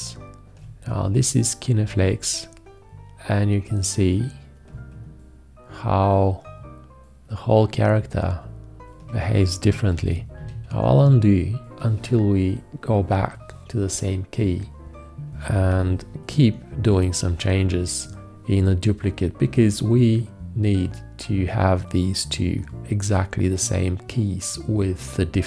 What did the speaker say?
Now this is Kineflex, and you can see how the whole character behaves differently. Now I'll undo until we go back to the same key and keep doing some changes in a duplicate, because we need to have these two exactly the same keys with the different